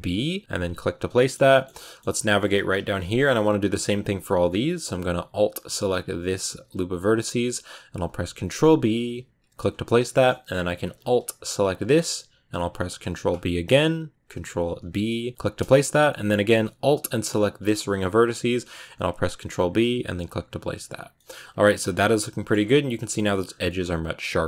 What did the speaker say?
B, and then click to place that. Let's navigate right down here, and I want to do the same thing for all these. So I'm going to Alt select this loop of vertices, and I'll press Control B, click to place that, and then I can Alt select this, and I'll press Control B again, Control B, click to place that, and then again Alt and select this ring of vertices, and I'll press Control B and then click to place that. All right, so that is looking pretty good, and you can see now those edges are much sharper.